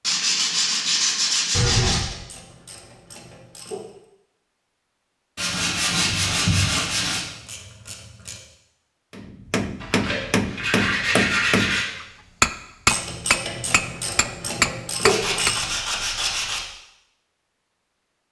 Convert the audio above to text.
(no speech)